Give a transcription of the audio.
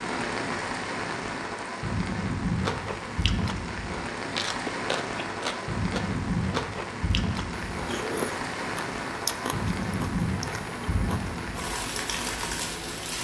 (no speech)